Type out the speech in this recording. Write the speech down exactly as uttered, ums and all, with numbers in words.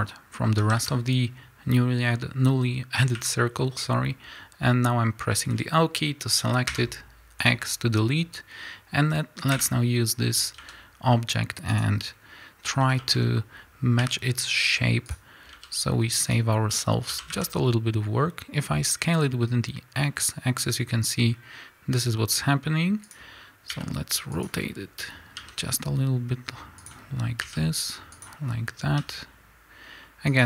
from the rest of the newly added, newly added circle, sorry. And now I'm pressing the L key to select it, X to delete, and that, let's now use this object and try to match its shape so we save ourselves just a little bit of work. If I scale it within the X axis, you can see this is what's happening. So let's rotate it just a little bit like this, like that. Again,